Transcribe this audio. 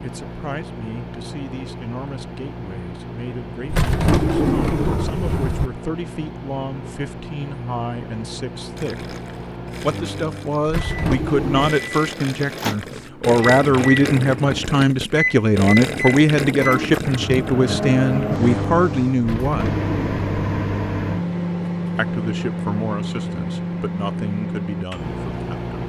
It surprised me to see these enormous gateways made of great pieces of stone, some of which were 30 feet long, 15 high, and 6 thick. What the stuff was, we could not at first conjecture, or rather we didn't have much time to speculate on it, for we had to get our ship in shape to withstand we hardly knew what. Back to the ship for more assistance, but nothing could be done for the captain.